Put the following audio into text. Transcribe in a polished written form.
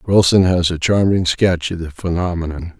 Wilson has a charming sketch of the phenomenon.